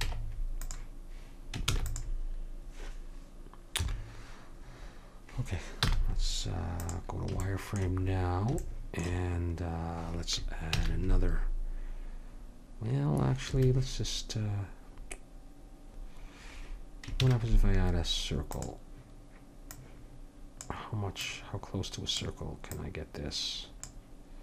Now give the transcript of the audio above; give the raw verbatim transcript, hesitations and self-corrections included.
Okay, let's uh, go to wireframe now, and uh, let's add another. Well, actually, let's just. Uh, what happens if I add a circle? How much? How close to a circle can I get this?